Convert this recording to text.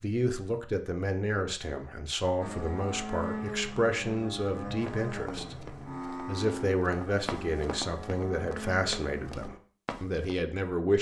The youth looked at the men nearest him and saw, for the most part, expressions of deep interest, as if they were investigating something that had fascinated them, that he had never wished